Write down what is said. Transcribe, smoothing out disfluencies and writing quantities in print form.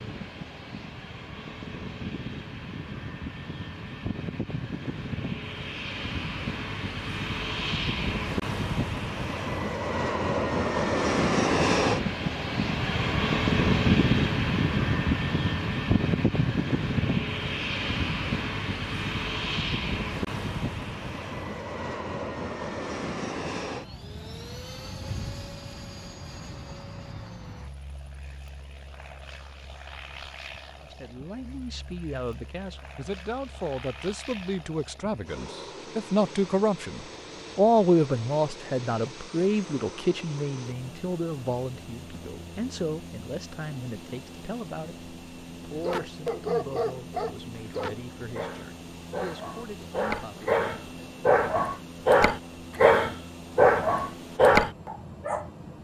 Lightning speed out of the castle. Is it doubtful that this would lead to extravagance, if not to corruption? All would have been lost had not a brave little kitchen maid named Tilda volunteered to go. And so, in less time than it takes to tell about it, poor Simpleton Bobo was made ready for his journey. He was courted and popular.